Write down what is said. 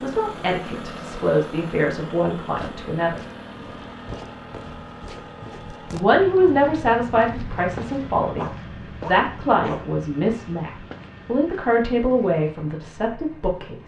It was not etiquette to disclose the affairs of one client to another. One who was never satisfied with prices and quality, that client was Miss Mapp, pulling the card table away from the deceptive bookcase